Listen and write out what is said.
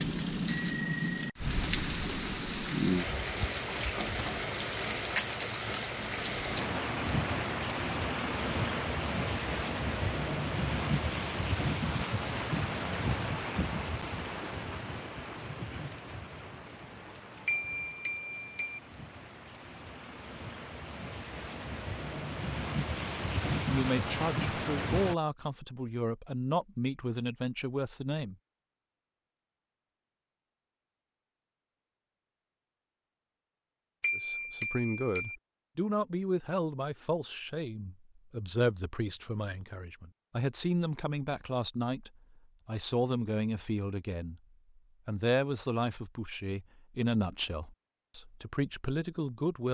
You may trudge through all our comfortable Europe and not meet with an adventure worth the name. Supreme good. Do not be withheld by false shame, observed the priest for my encouragement. I had seen them coming back last night. I saw them going afield again. And there was the life of Boucher in a nutshell. To preach political goodwill